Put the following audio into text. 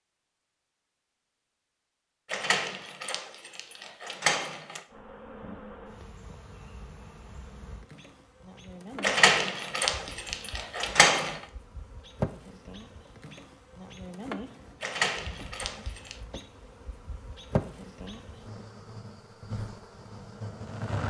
(no speech)